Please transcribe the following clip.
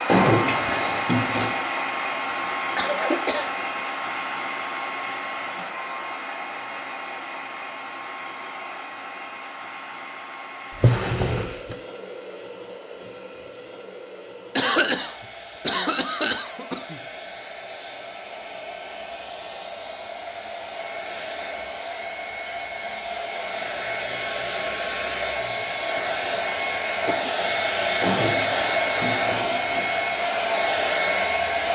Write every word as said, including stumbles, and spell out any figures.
(no speech)